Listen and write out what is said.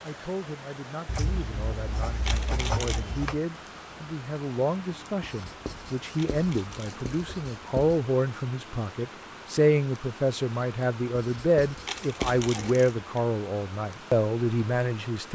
I told him I did not believe in all that nonsense any more than he did, and we had a long discussion, which he ended by producing a coral horn from his pocket, saying the Professor might have the other bed if I would wear the coral all night. Well did he manage his